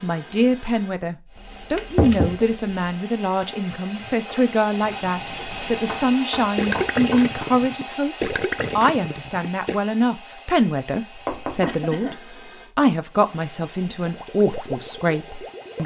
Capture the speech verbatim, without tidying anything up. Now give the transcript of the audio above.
My dear Penwether, don't you know that if a man with a large income says to a girl like that, that the sun shines and encourages hope? I understand that well enough. Penwether, said the Lord, I have got myself into an awful scrape.